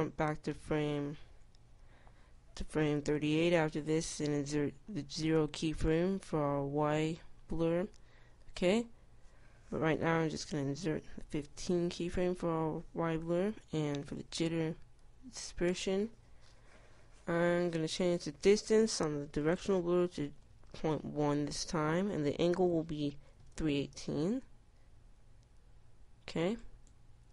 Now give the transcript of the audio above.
back to frame 38. After this, insert the 0 keyframe for our Y blur. Okay, but right now I'm just going to insert the 15 keyframe for our Y blur, and for the jitter dispersion I'm going to change the distance on the directional blur to 0.1 this time, and the angle will be 318. Okay,